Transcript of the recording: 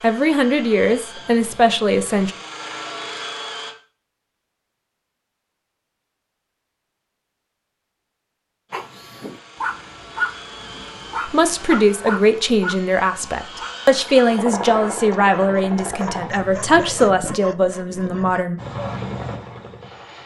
every 100 years, and especially a century. Must produce a great change in their aspect. Such feelings as jealousy, rivalry, and discontent ever touch celestial bosoms in the modern